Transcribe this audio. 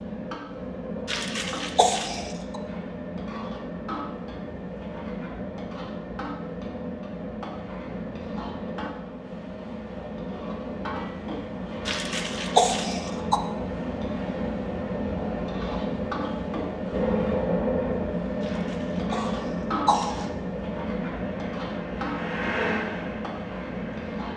(no speech)